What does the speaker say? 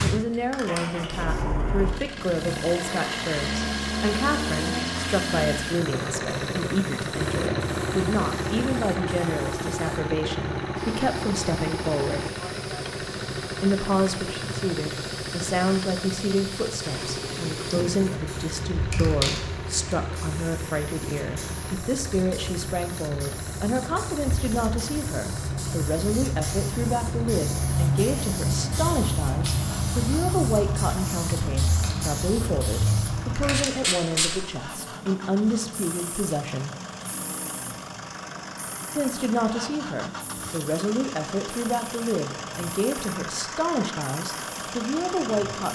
It was a narrow winding path through a thick grove of old Scotch firs, and Catherine, struck by its gloomy aspect and eager to enter it, would not, even by the general's disapprobation, be kept from stepping forward. In the pause which succeeded, the sound like receding footsteps and the closing of a distant door struck on her affrighted ear. With this spirit she sprang forward, and her confidence did not deceive her. Her resolute effort threw back the lid, and gave to her astonished eyes the view of a white cotton counterpane, properly folded, reposing at one end of the chest, in undisputed possession. Confidence did not deceive her. Her resolute effort threw back the lid, and gave to her astonished eyes the view of a white cotton